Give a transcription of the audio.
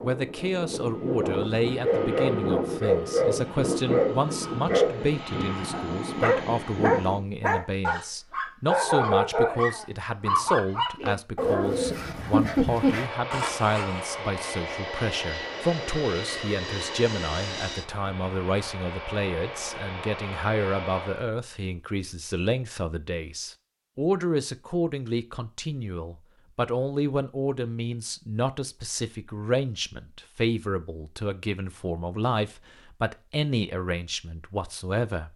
Whether chaos or order lay at the beginning of things is a question once much debated in the schools, but afterward long in abeyance. Not so much because it had been solved, as because one party had been silenced by social pressure. From Taurus he enters Gemini at the time of the rising of the Pleiades, and getting higher above the earth he increases the length of the days. Order is accordingly continual, but only when order means not a specific arrangement favorable to a given form of life, but any arrangement whatsoever.